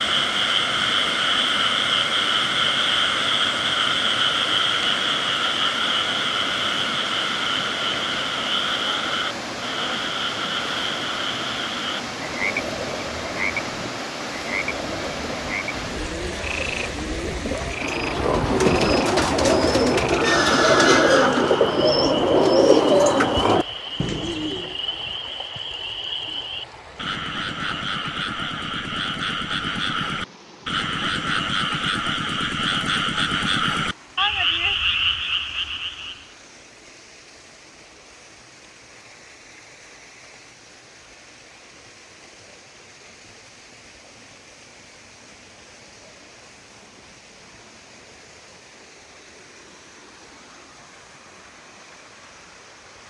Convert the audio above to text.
(no speech)